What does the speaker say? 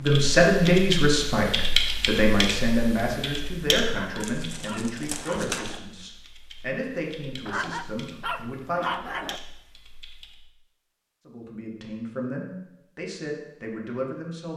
Those 7 days respite, that they might send ambassadors to their countrymen and entreat for assistance. And if they came to assist them, they would fight. Possible to be obtained from them, they said they would deliver themselves